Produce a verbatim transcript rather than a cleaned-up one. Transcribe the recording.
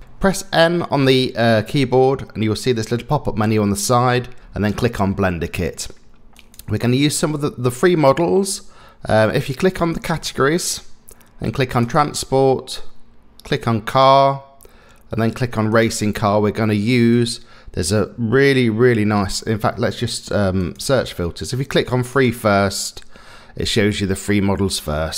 Press N on the uh, keyboard and you'll see this little pop-up menu on the side, and then click on Blender Kit. We're going to use some of the, the free models. Uh, if you click on the categories and click on transport, click on car, and then click on racing car, we're going to use, there's a really, really nice, in fact, let's just um, search filters. If you click on free first, it shows you the free models first.